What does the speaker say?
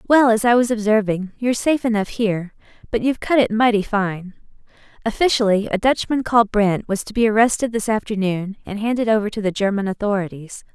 Well, as I was observing, you're safe enough here, but you've cut it mighty fine. Officially, a Dutchman called Brent was to be arrested this afternoon and handed over to the German authorities.